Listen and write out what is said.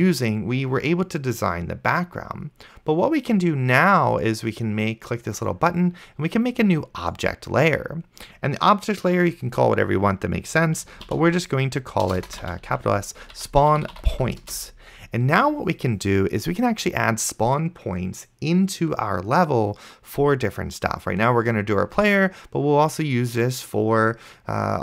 we were able to design the background. But what we can do now is we can click this little button and we can make a new object layer. And the object layer, you can call whatever you want that makes sense, but we're just going to call it capital S spawn points. And now what we can do is we can actually add spawn points into our level for different stuff. Right now we're going to do our player, but we'll also use this for